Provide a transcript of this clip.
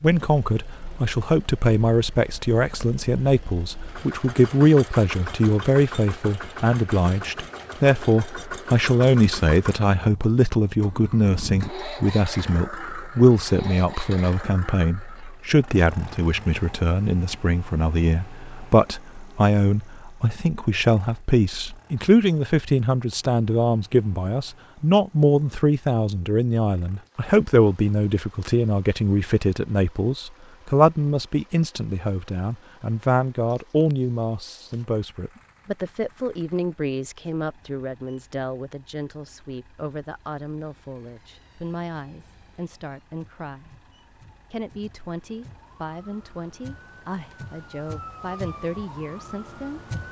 When conquered, I shall hope to pay my respects to your Excellency at Naples, which will give real pleasure to your very faithful and obliged. Therefore, I shall only say that I hope a little of your good nursing, with ass's milk, will set me up for another campaign, should the Admiralty wish me to return in the spring for another year. But, I own, I think we shall have peace. Including the 1,500 stand of arms given by us, not more than 3,000 are in the island. I hope there will be no difficulty in our getting refitted at Naples. Culloden must be instantly hove down, and vanguard all new masts and bowsprit. But the fitful evening breeze came up through Redman's Dell with a gentle sweep over the autumnal foliage. Open my eyes and start and cry. Can it be 25 and 20? Aye, by Jove, 35 years since then?